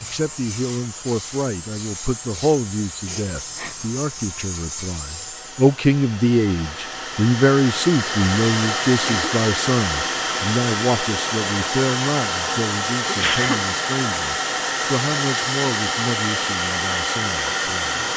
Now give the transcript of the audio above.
Accept ye healing forthright, I will put the whole of you to death. The Archiater replied, O King of the age, in very sooth we know that this is thy son, and thou wottest that we fare not until we do so tending a stranger, so how much more with Medusa than thyself?